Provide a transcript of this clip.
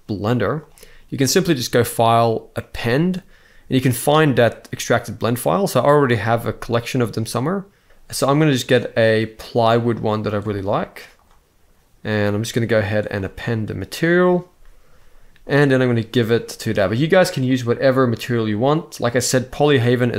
Blender, you can simply just go File, Append, and you can find that extracted blend file. So I already have a collection of them somewhere. So I'm gonna just get a plywood one that I really like. And I'm just gonna go ahead and append the material. And then I'm gonna give it to that. But you guys can use whatever material you want. Like I said, Polyhaven